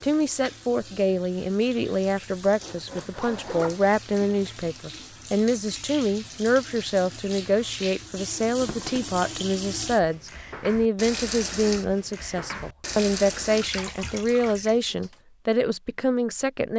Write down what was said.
Toomey set forth gaily immediately after breakfast with the punch bowl wrapped in a newspaper, and Mrs. Toomey nerved herself to negotiate for the sale of the teapot to Mrs. Sudds in the event of his being unsuccessful, in vexation at the realization that it was becoming second